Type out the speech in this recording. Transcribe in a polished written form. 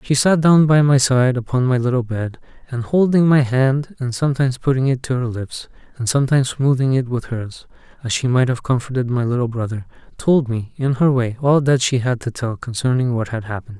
He sat down by my side upon my little bed, and holding my hand, and sometimes putting it to her lips, and sometimes smoothing it with hers, as she might have comforted my little brother, told me, in her way, all that she had to tell concerning what had happened.